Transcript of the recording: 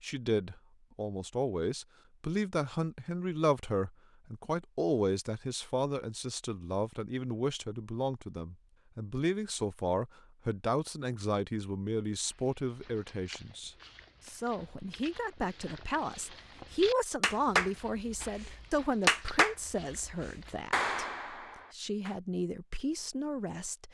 She did, almost always, believe that Henry loved her, and quite always that his father and sister loved and even wished her to belong to them. And believing so far, her doubts and anxieties were merely sportive irritations. So, when he got back to the palace, he wasn't long before he said that when the princess heard that, she had neither peace nor rest